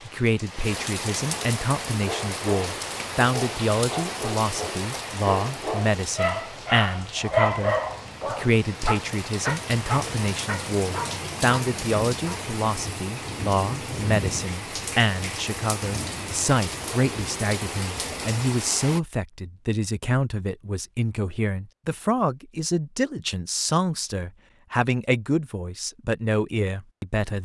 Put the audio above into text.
He created patriotism and taught the nation's war, founded theology, philosophy, law, medicine, and Chicago. He created patriotism and taught the nation's war, founded theology, philosophy, law, medicine, and Chicago. The sight greatly staggered him, and he was so affected that his account of it was incoherent. The frog is a diligent songster, having a good voice but no ear. Better